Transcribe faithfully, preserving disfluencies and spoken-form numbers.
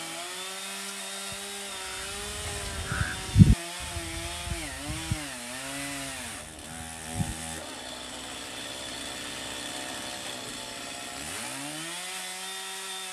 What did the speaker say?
(no speech)